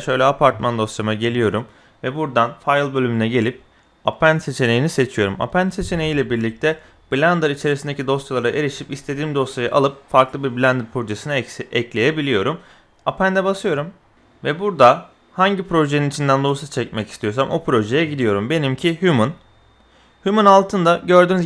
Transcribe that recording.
Şöyle apartman dosyama geliyorum ve buradan File bölümüne gelip Append seçeneğini seçiyorum. Append seçeneği ile birlikte Blender içerisindeki dosyalara erişip istediğim dosyayı alıp farklı bir Blender projesine ekleyebiliyorum. Append'e basıyorum ve burada hangi projenin içinden dosya çekmek istiyorsam o projeye gidiyorum. Benimki Human. Human altında gördüğünüz